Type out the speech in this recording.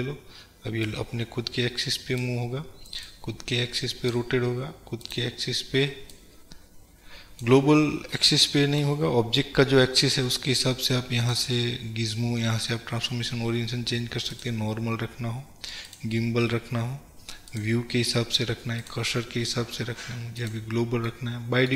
लो। अब ये अपने खुद के एक्सिस पे मूव होगा, खुद के एक्सिस पे रोटेट होगा, खुद के एक्सिस पे, ग्लोबल एक्सिस पे नहीं होगा। ऑब्जेक्ट का जो एक्सिस है उसके हिसाब से आप यहाँ से गिज्मो, यहाँ से आप ट्रांसफॉर्मेशन ओरिएंटेशन चेंज कर सकते हैं। नॉर्मल रखना हो, गिम्बल रखना हो, व्यू के हिसाब से रखना है, कर्सर के हिसाब से रखना है, मुझे अभी ग्लोबल रखना है। बाय